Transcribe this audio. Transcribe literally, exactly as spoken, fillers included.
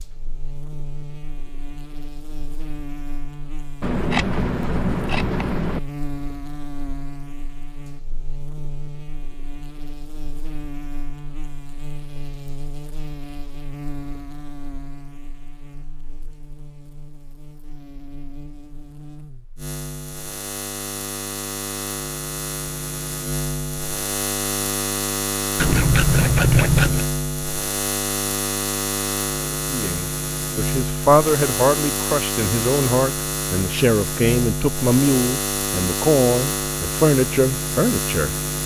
Which his father had hardly crushed in his own heart, and the sheriff came and took my mule, and the corn, the furniture, furniture,